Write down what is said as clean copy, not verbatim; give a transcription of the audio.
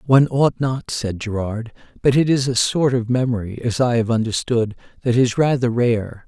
"One ought not," said Gerard, "but it is a sort of memory, as I have understood, that is rather rare.